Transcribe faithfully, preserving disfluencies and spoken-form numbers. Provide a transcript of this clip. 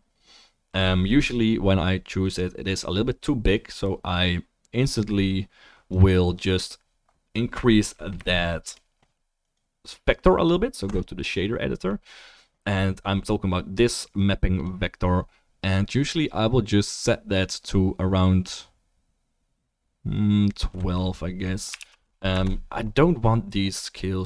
Um, usually when I choose it, it is a little bit too big, so I instantly will just increase that vector a little bit. So go to the shader editor, and I'm talking about this mapping vector, and usually I will just set that to around mm, twelve, I guess. Um, I don't want these scales